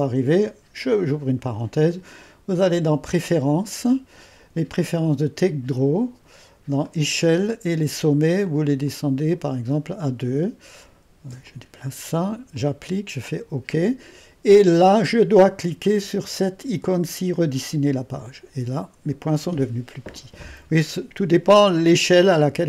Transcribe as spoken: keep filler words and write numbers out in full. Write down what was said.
Arrivé, j'ouvre une parenthèse, vous allez dans Préférences, les préférences de TakeDraw, dans Échelle et les sommets, vous les descendez par exemple à deux. Je déplace ça, j'applique, je fais OK. Et là, je dois cliquer sur cette icône-ci, redessiner la page. Et là, mes points sont devenus plus petits. Oui, tout dépend de l'échelle à laquelle